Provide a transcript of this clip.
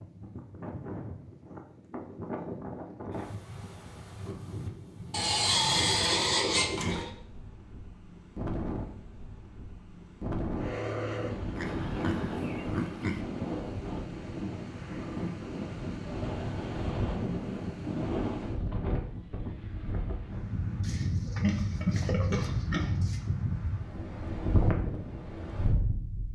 (no speech)